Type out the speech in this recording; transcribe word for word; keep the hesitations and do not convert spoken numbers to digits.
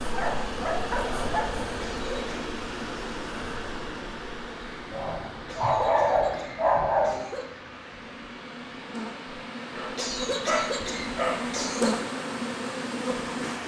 (no speech)